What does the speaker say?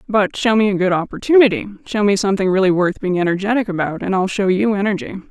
But show me a good opportunity. Show me something really worth being energetic about, and I'll show you energy.